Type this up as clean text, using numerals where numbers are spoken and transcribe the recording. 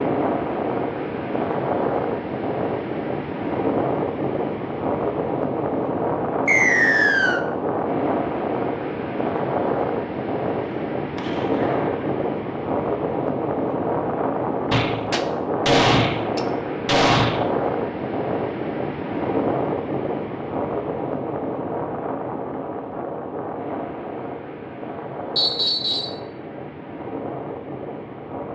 (no speech)